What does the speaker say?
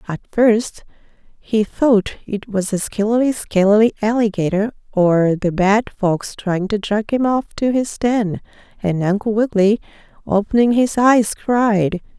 At first, he thought it was a scaly alligator or the bad fox trying to drag him off to his den, and Uncle Wiggily, opening his eyes, cried,